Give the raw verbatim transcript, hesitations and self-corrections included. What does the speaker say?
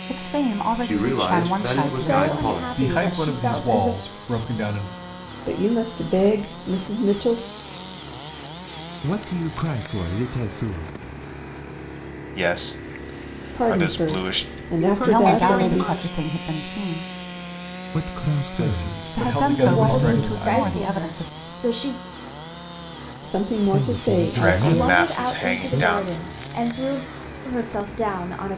Its fame already reached on one side of the island. He hiked one of these walls, broken down in... But you must have begged, Missus Mitchell. What do you cry for, little fool? Yes. Pardon Are those first. bluish? And after no one doubted that such a thing had been seen. What cross curses? To have done so was to ignore the evidence of... So she... Something more to say. Draggled masses hanging down. And threw herself down on a